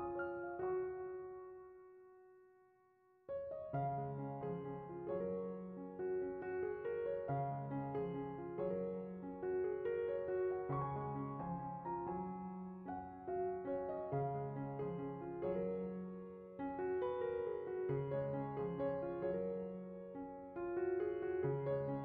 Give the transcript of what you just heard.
(no speech)